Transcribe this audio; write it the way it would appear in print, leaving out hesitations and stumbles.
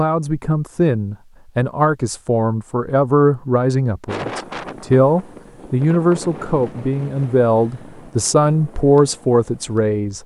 clouds become thin, an arc is formed forever rising upwards, till, the universal cope being unveiled, the sun pours forth its rays,